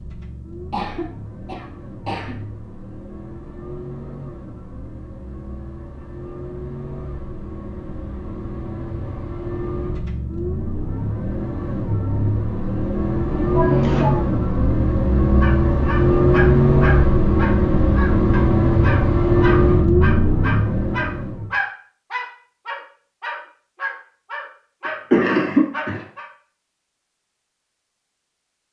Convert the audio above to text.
(no speech)